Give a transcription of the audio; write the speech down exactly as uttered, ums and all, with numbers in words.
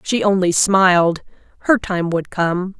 She only smiled. Her time would come.